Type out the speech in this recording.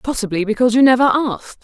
Possibly because you never asked.